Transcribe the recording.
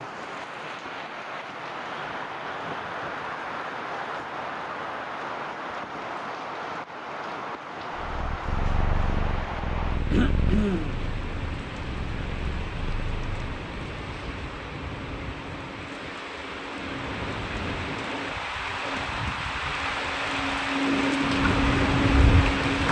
(no speech)